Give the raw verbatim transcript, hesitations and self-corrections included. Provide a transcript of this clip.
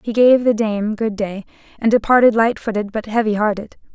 He gave the dame good day, and departed light-footed but heavy-hearted,